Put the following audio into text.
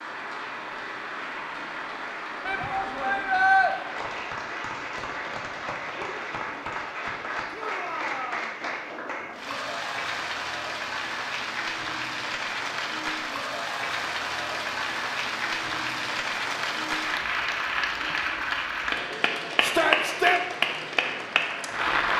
Step.